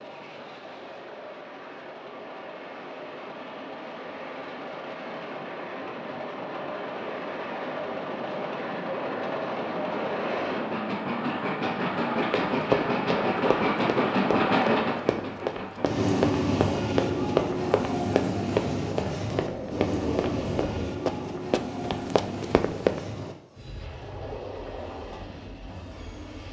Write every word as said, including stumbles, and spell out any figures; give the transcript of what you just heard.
(no speech)